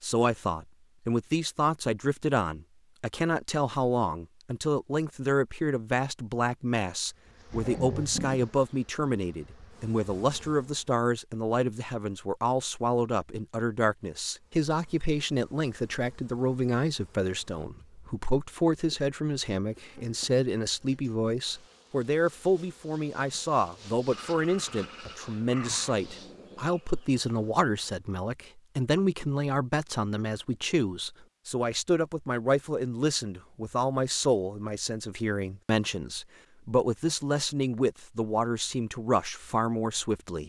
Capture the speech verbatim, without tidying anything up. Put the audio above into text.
So I thought, and with these thoughts I drifted on, I cannot tell how long, until at length there appeared a vast black mass, where the open sky above me terminated, and where the luster of the stars and the light of the heavens were all swallowed up in utter darkness. His occupation at length attracted the roving eyes of Featherstone, who poked forth his head from his hammock, and said in a sleepy voice, "For there full before me I saw, though but for an instant, a tremendous sight." "I'll put these in the water," said Melek, "and then we can lay our bets on them as we choose." So I stood up with my rifle and listened with all my soul and my sense of hearing. Mentions. But with this lessening width, the waters seemed to rush far more swiftly.